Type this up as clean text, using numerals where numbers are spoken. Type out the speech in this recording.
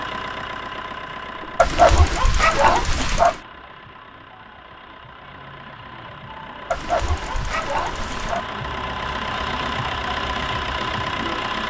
(no speech)